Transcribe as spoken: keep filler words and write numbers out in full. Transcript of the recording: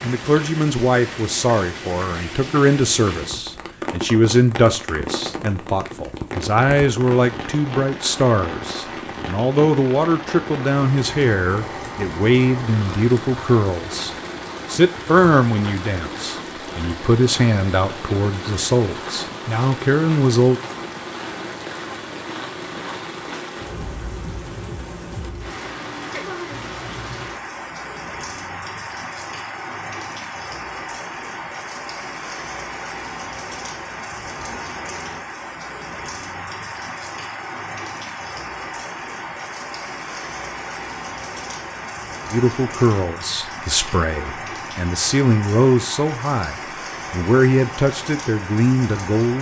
And the clergyman's wife was sorry for her and took her into service. And she was industrious and thoughtful. His eyes were like two bright stars, and although the water trickled down his hair, it waved in beautiful curls. "Sit firm when you dance," and he put his hand out toward the soles. Now Karen was old. Beautiful curls, the spray, and the ceiling rose so high, and where he had touched it there gleamed a gold